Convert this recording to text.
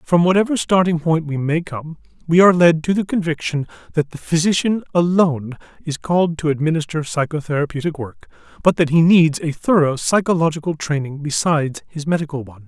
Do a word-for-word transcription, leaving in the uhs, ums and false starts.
From whatever starting point we may come, we are led to the conviction that the physician alone is called to administer psychotherapeutic work, but that he needs a thorough psychological training besides his medical one.